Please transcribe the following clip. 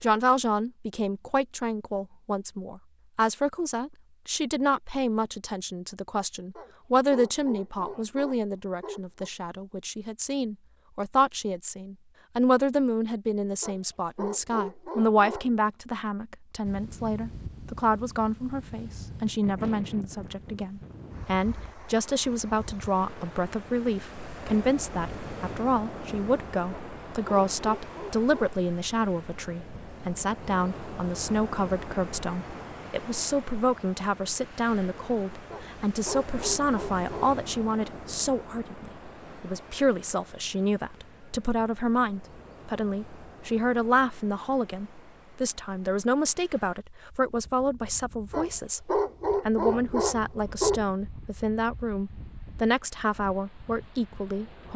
Jean Valjean became quite tranquil once more. As for Cosette, she did not pay much attention to the question whether the chimney pot was really in the direction of the shadow which she had seen, or thought she had seen, and whether the moon had been in the same spot in the sky. When the wife came back to the hammock 10 minutes later, the cloud was gone from her face, and she never mentioned the subject again. And, just as she was about to draw a breath of relief, convinced that, after all, she would go, the girl stopped deliberately in the shadow of a tree, and sat down on the snow-covered curbstone. It was so provoking to have her sit down in the cold, and to so personify all that she wanted so ardently. It was purely selfish, she knew that, to put out of her mind. Suddenly, she heard a laugh in the hall again. This time there was no mistake about it, for it was followed by several voices, and the woman who sat like a stone within that room the next half hour were equally